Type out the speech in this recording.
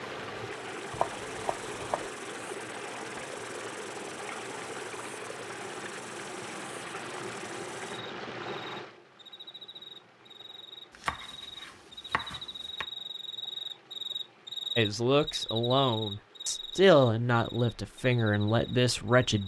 His looks alone still had not lift a finger and let this wretched